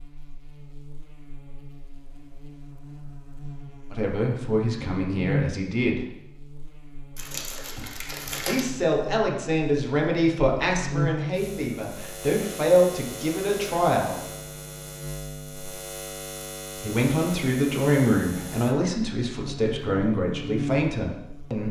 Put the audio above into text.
Whatever for his coming here as he did. We sell Alexander's remedy for asthma and hay fever. Don't fail to give it a trial. He went on through the drawing room, and I listened to his footsteps growing gradually fainter.